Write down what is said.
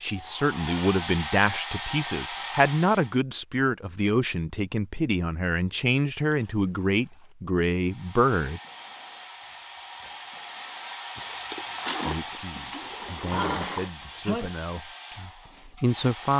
She certainly would have been dashed to pieces, had not a good spirit of the ocean taken pity on her and changed her into a great gray bird. Then he said to Serponel, "Insofar